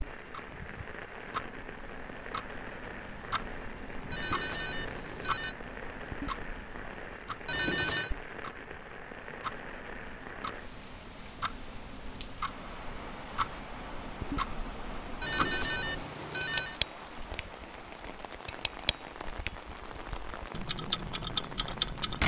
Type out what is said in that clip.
(no speech)